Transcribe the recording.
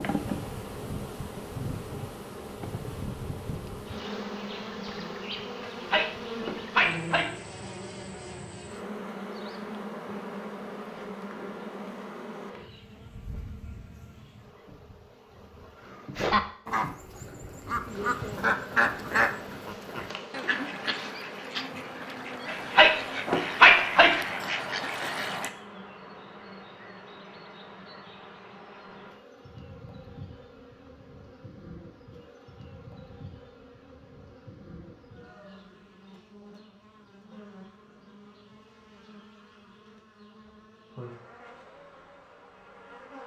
(no speech)